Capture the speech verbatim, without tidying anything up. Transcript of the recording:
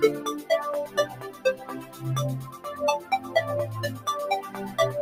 (no speech)